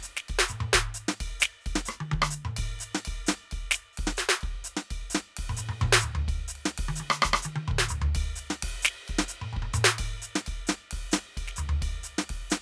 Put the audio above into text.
(no speech)